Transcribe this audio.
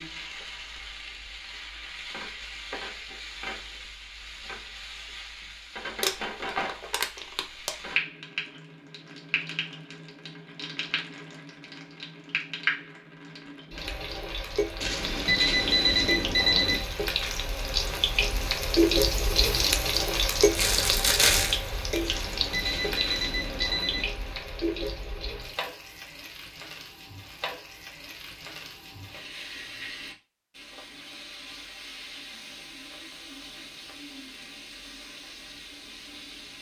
(no speech)